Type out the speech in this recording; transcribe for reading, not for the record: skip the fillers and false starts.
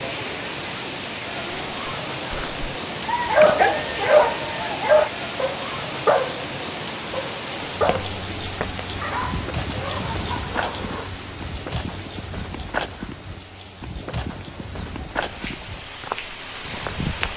(no speech)